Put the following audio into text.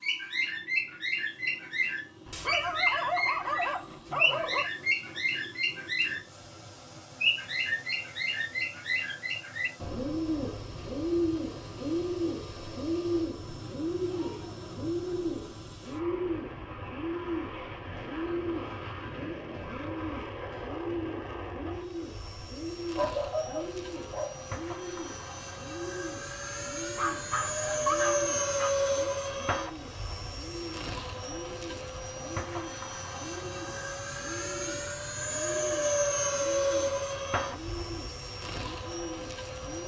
(no speech)